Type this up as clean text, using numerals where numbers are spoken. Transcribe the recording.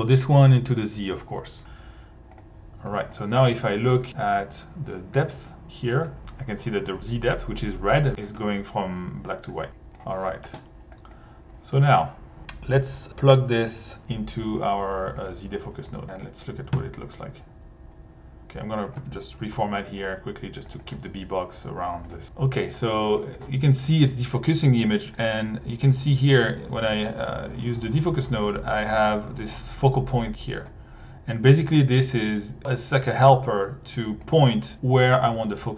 this one into the Z, of course. All right, so now if I look at the depth here, I can see that the Z depth, which is red, is going from black to white. All right, so now let's plug this into our Z defocus node and let's look at what it looks like. Okay, I'm gonna just reformat here quickly just to keep the B box around this. Okay, so you can see it's defocusing the image, and you can see here when I use the defocus node, I have this focal point here. And basically this is like a helper to point where I want the focus